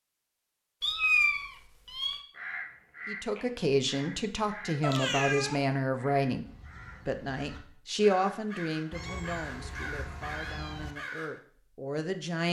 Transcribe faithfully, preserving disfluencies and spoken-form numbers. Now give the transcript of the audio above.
He took occasion to talk to him about his manner of writing. But night she often dreamed of the gnomes who lived far down in the earth, or the giant